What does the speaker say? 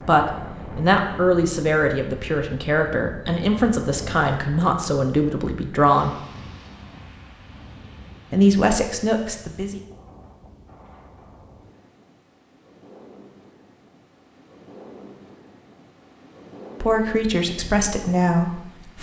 But in that early severity of the Puritan character, an inference of this kind could not so indubitably be drawn. In these Wessex nooks, the busy... Poor creatures expressed it now.